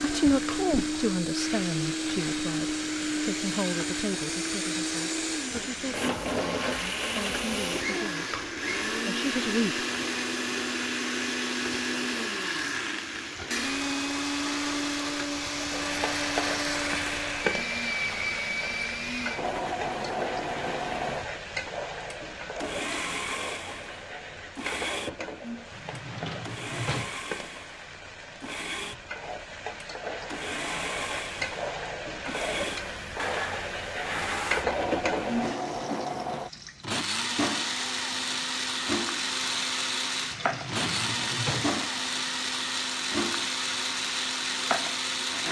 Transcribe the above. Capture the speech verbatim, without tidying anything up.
actually not clear to understand, she replied, taking hold of the table to steady herself. But she thought nothing of it, as indeed she did. And she was weak.